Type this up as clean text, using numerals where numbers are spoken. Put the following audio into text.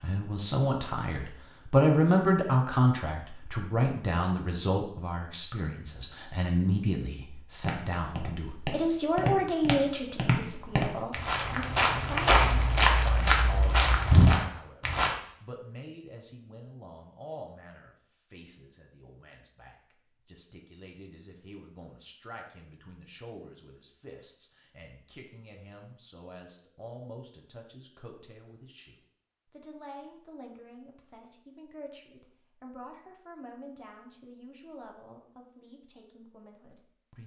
I was somewhat tired, but I remembered our contract to write down the result of our experiences and immediately sat down to do it. It is your ordained nature to be disagreeable. But made as he went along all manner of faces at the old man's back, gesticulated as if he were going to strike him between the shoulders with his fists, and kicking at him so as almost to touch his coat-tail with his shoe. The delay, the lingering, upset even Gertrude, and brought her for a moment down to the usual level of leave-taking womanhood.